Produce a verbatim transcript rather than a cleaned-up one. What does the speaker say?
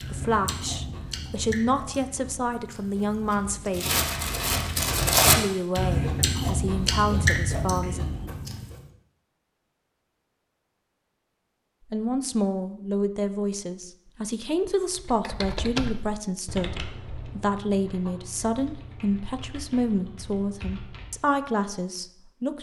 The flash, which had not yet subsided from the young man's face, flew away as he encountered his father. And once more lowered their voices. As he came to the spot where Julie Le Breton stood, that lady made a sudden, impetuous movement toward him. His eyeglasses